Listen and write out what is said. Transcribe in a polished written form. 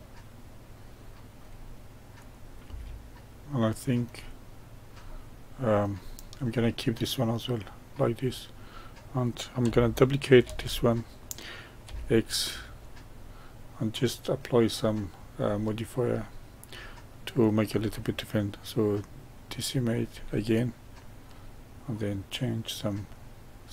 And I think I'm gonna keep this one as well like this, and I'm gonna duplicate this one X and just apply some modifier to make it a little bit different. So decimate again and then change some